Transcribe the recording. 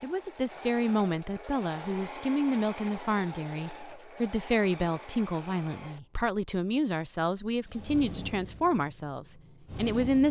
It was at this very moment that Bella, who was skimming the milk in the farm dairy, heard the fairy bell tinkle violently. Partly to amuse ourselves, we have continued to transform ourselves, and it was in this